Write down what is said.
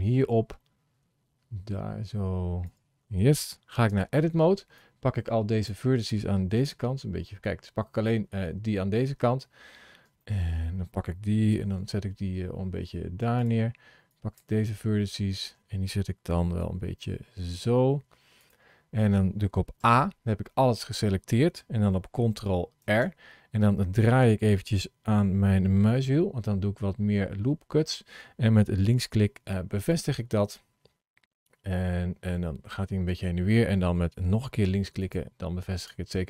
hierop. Daar zo. Yes. Ga ik naar edit mode. Pak ik al deze vertices aan deze kant. Een beetje, kijk, dus pak ik alleen die aan deze kant. En dan pak ik die en dan zet ik die een beetje daar neer. Pak ik deze vertices en die zet ik dan wel een beetje zo. En dan druk ik op A. Dan heb ik alles geselecteerd. En dan op Ctrl-R. En dan draai ik eventjes aan mijn muiswiel. Want dan doe ik wat meer loop cuts. En met linksklik bevestig ik dat. En dan gaat hij een beetje heen en weer. En dan met nog een keer links klikken. Dan bevestig ik het zeker